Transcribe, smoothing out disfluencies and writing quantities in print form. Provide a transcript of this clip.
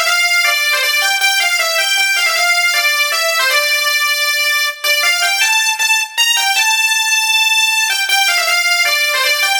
(no speech)